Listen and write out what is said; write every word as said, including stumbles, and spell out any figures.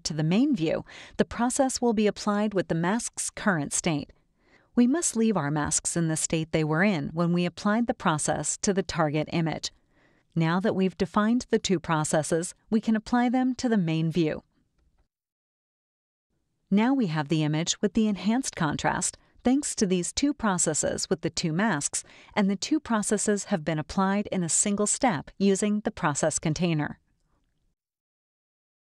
to the main view, the process will be applied with the mask's current state. We must leave our masks in the state they were in when we applied the process to the target image. Now that we've defined the two processes, we can apply them to the main view. Now we have the image with the enhanced contrast, thanks to these two processes with the two masks, and the two processes have been applied in a single step using the process container.